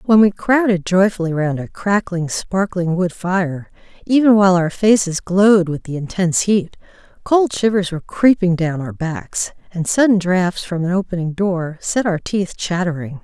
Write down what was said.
When we crowded joyfully round a crackling, sparkling wood fire, even while our faces glowed with the intense heat, cold shivers were creeping down our backs, and sudden drafts from an opening door set our teeth chattering.